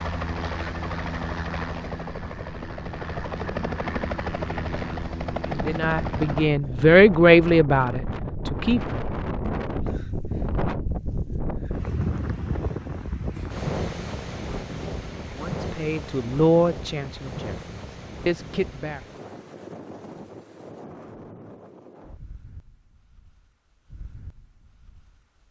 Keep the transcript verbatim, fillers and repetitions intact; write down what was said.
Then I began very gravely about it to keep her. Once paid to Lord Chancellor Jeffries. It's kicked back.